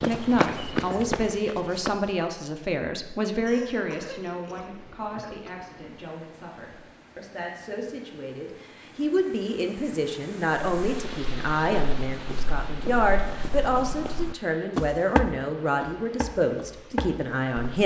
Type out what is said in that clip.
McNutt, always busy over somebody else's affairs, was very curious to know what had caused the accident Joe had suffered. That so situated, he would be in position not only to keep an eye on the man from Scotland Yard, but also to determine whether or no Roddy were disposed to keep an eye on him.